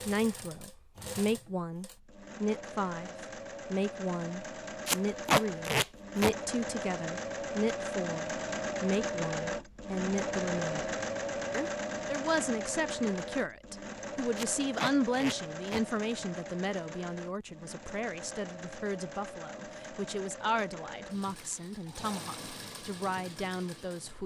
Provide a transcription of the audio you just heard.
Ninth row, make 1, knit 5, make 1, knit 3, knit 2 together, knit 4, make 1, and knit the remainder. There was an exception in the curate, who would receive unblenching the information that the meadow beyond the orchard was a prairie studded with herds of buffalo, which it was our delight, moccasined and tomahawked, to ride down with those